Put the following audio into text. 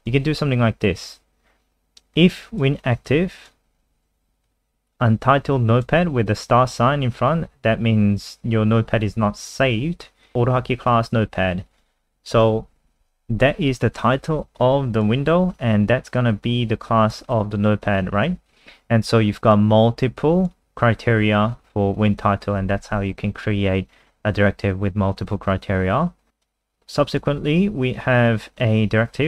you can do something like this. If when active, untitled notepad with a star sign in front, that means your notepad is not saved. AutoHotkey class notepad. So that is the title of the window, and that's gonna be the class of the notepad, right? And so you've got multiple criteria for when title, and that's how you can create a directive with multiple criteria. Subsequently, we have a directive